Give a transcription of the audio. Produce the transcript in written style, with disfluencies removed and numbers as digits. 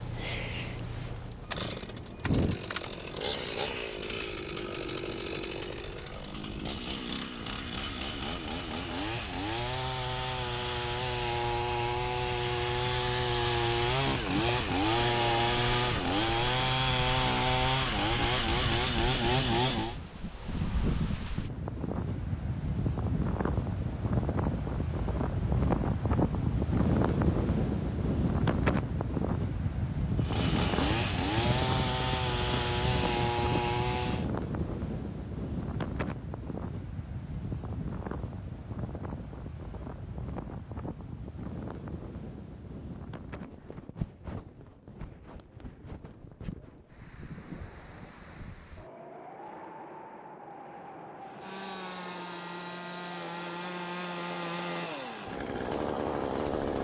(no speech)